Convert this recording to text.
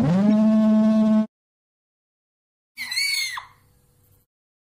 (no speech)